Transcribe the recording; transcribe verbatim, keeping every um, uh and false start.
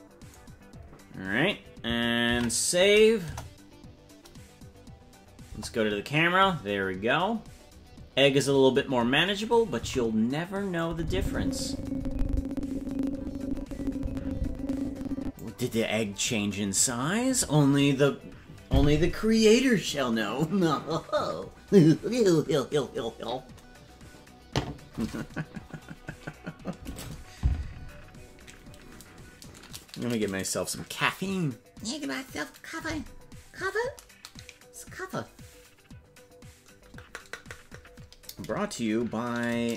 Alright, and save. Let's go to the camera. There we go. Egg is a little bit more manageable, but you'll never know the difference. Did the egg change in size? Only the... Only the creator shall know. Let me get myself some caffeine. Yeah, get myself coffee. Coffee? It's coffee. Brought to you by